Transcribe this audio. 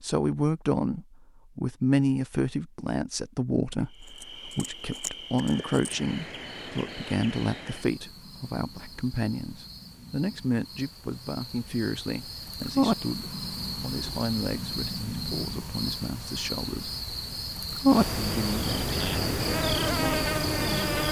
So we worked on, with many a furtive glance at the water, which kept on encroaching till it began to lap the feet of our black companions. The next minute Jip was barking furiously as he stood on his hind legs, resting his paws upon his master's shoulders.